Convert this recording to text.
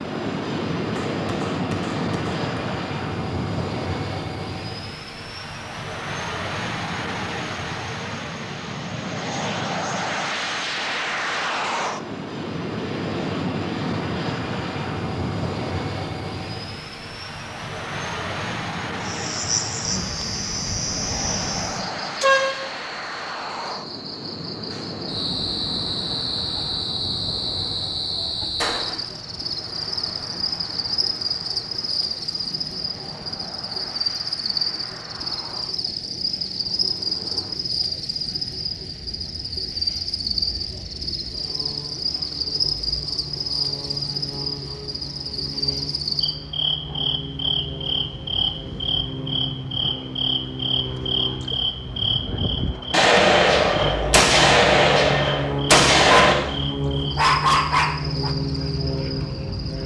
(no speech)